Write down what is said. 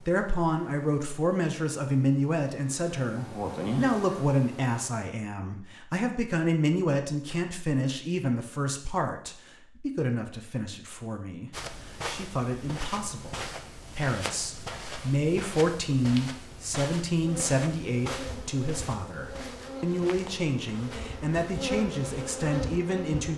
Thereupon I wrote 4 measures of a minuet and said to her, "Now look what an ass I am. I have begun a minuet and can't finish even the first part. Be good enough to finish it for me." She thought it impossible. Paris, May 14, 1778, to his father. Continually changing, and that the changes extend even into